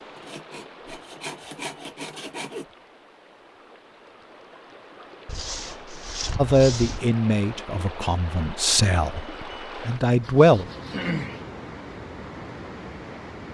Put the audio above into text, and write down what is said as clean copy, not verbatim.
The inmate of a convent cell, and I dwelt